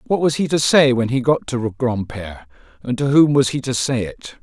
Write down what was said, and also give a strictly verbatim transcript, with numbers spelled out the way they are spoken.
What was he to say when he got to Grand-Père, and to whom was he to say it?